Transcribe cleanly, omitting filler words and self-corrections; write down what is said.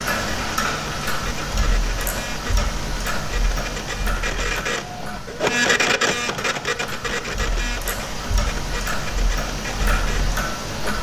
(no speech)